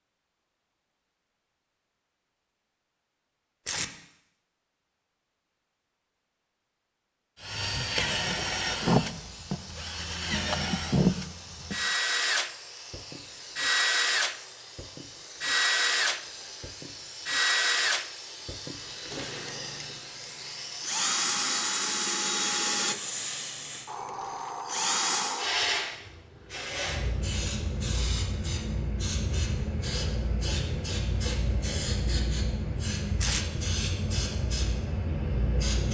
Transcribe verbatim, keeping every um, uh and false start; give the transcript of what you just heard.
(no speech)